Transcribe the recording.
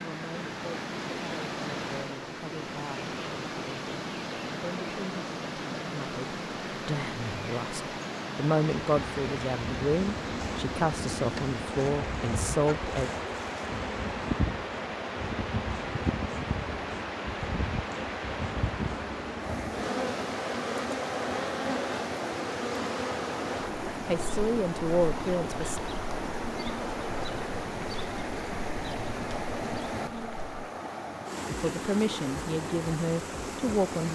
Damn rascal. The moment Godfrey was out of the room, she cast herself on the floor and sobbed as hastily and to all appearance was for the permission he had given her to walk on